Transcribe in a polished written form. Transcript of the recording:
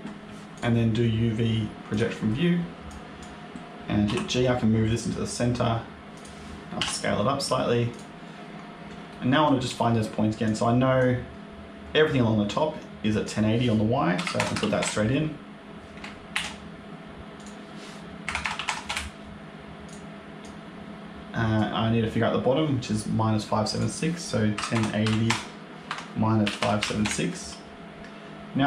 and then do UV project from view, and hit G. I can move this into the center. I'll scale it up slightly. And now I want to just find those points again. So I know everything along the top is at 1080 on the Y, so I can put that straight in. I need to figure out the bottom, which is -576, so 1080 minus 576.